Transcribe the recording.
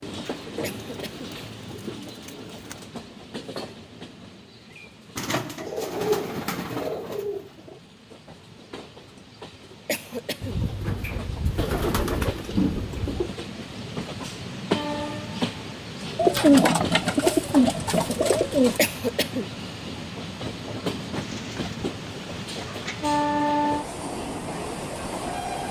(no speech)